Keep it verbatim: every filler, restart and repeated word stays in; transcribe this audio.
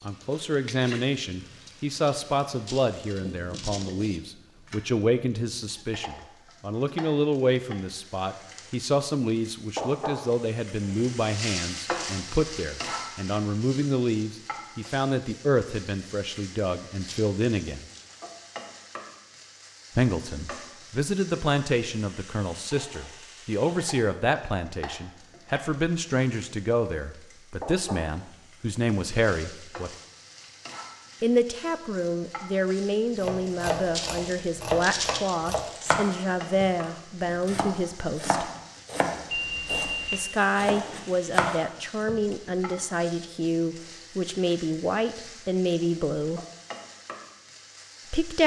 On closer examination, he saw spots of blood here and there upon the leaves, which awakened his suspicion. On looking a little way from this spot, he saw some leaves which looked as though they had been moved by hands and put there, and on removing the leaves, he found that the earth had been freshly dug and filled in again. Pendleton visited the plantation of the Colonel's sister. The overseer of that plantation had forbidden strangers to go there, but this man, whose name was Harry, what? In the tap room there remained only Mabeuf under his black cloth and Javert bound to his post. The sky was of that charming undecided hue which may be white and may be blue. Picked